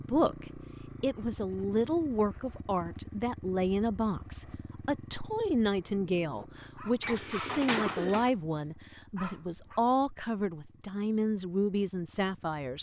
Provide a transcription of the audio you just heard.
book. It was a little work of art that lay in a box, a toy nightingale, which was to sing like a live one, but it was all covered with diamonds, rubies, and sapphires.